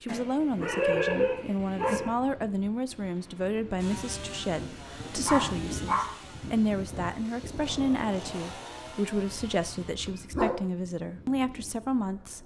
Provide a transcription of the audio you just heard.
She was alone on this occasion, in one of the smaller of the numerous rooms devoted by Mrs. Touchett to social uses, and there was that in her expression and attitude which would have suggested that she was expecting a visitor. Only after several months